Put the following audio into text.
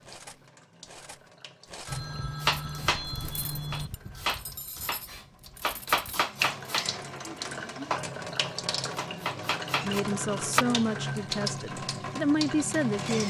Made himself so much detested that it might be said that he had